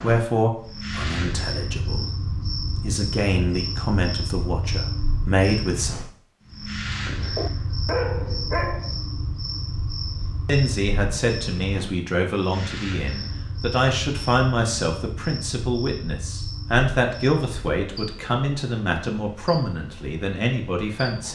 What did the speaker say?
wherefore unintelligible, is again the comment of the watcher, made with some. Lindsay had said to me as we drove along to the inn that I should find myself the principal witness, and that Gilverthwaite would come into the matter more prominently than anybody fancied.